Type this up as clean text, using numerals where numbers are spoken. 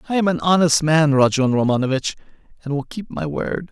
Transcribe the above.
I am an honest man, Rajon Romanovich, and will keep my word.